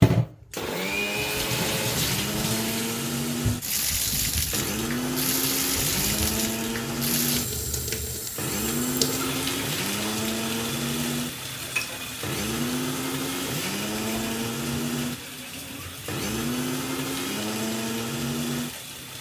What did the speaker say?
(no speech)